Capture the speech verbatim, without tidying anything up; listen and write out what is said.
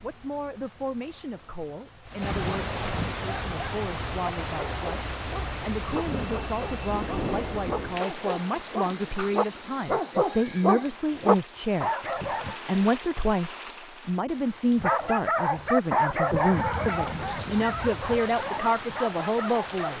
What's more, the formation of coal, in other words, the of forest water without flood, and the cooling of basaltic rock likewise calls for a much longer period of time. To stay nervously in his chair, and once or twice might have been seen to start as a servant entered the room. Enough to have cleared out the carcass of a whole buffalo.